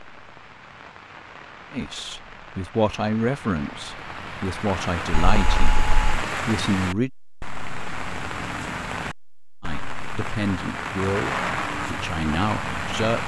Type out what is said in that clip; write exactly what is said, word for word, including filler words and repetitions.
This with what I reverence, with what I delight in, with an original dependent will which I now exert